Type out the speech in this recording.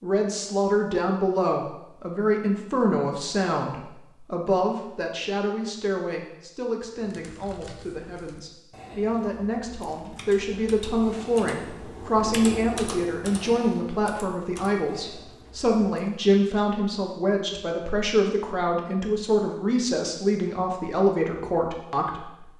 Red slaughter down below, a very inferno of sound. Above, that shadowy stairway, still extending almost to the heavens. Beyond that next hall, there should be the tongue of flooring, crossing the amphitheater and joining the platform of the idols. Suddenly, Jim found himself wedged by the pressure of the crowd into a sort of recess leading off the elevator court.